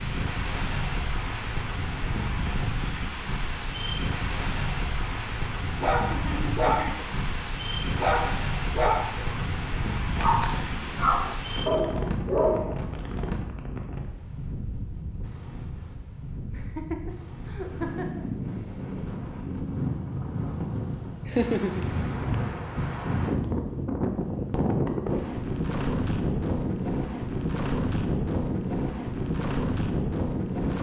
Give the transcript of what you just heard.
(no speech)